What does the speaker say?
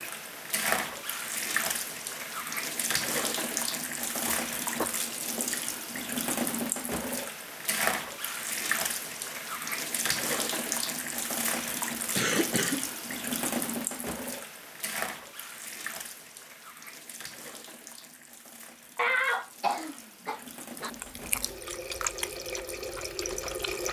(no speech)